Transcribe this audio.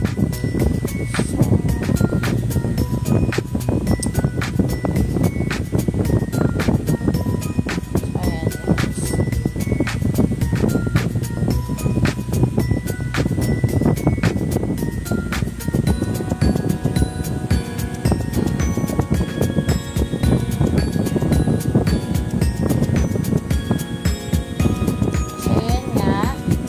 (no speech)